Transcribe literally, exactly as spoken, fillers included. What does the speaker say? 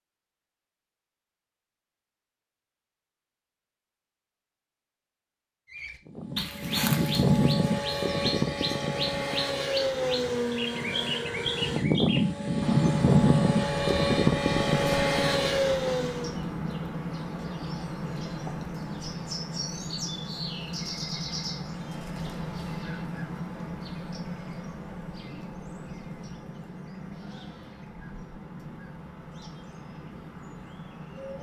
(no speech)